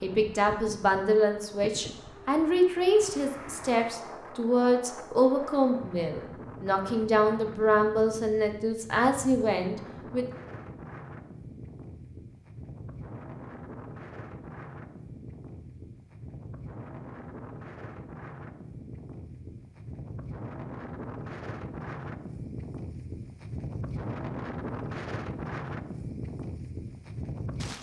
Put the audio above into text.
He picked up his bundle and switch and retraced his steps towards Overcombe Mill, knocking down the brambles and nettles as he went with